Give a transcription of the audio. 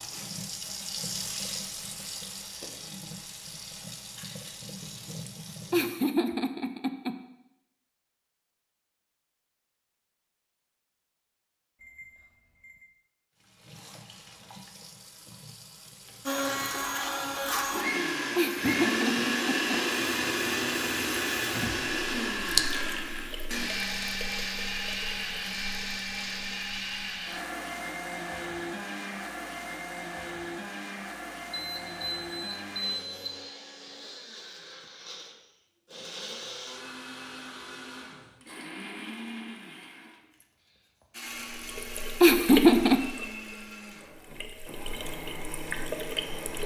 (no speech)